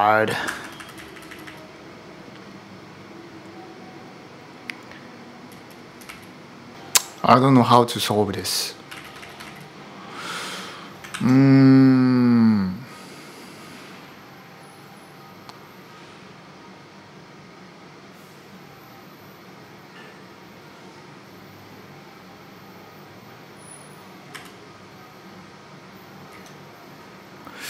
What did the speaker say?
God. I don't know how to solve this.